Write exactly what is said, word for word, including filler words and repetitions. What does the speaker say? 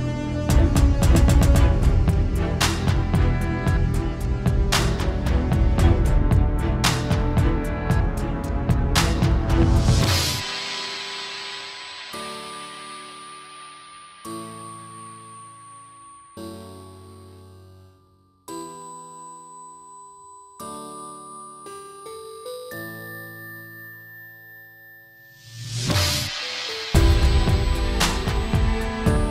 you.